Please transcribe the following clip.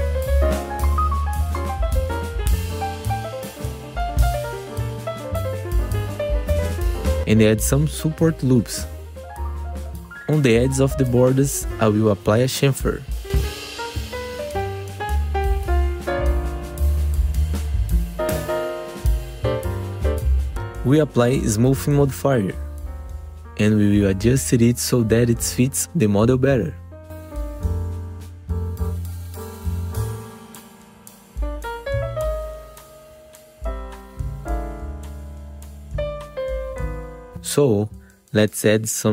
And add some support loops. On the edges of the borders, I will apply a chamfer. We apply smoothing modifier, and we will adjust it so that it fits the model better. So, let's add some